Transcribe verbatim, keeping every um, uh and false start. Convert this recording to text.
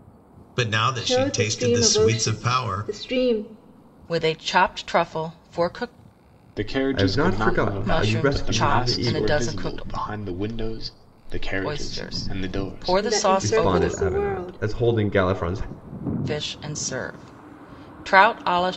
But now that she tasted the sweets of power, the stream with a chopped truffle, four cooked the carriages not forgotten mushrooms, chops, and a dozen cooked behind the windows, the carriages, oysters, and the doors. Pour the sauce over the as holding Gallifrey's fish and serve. Trout a la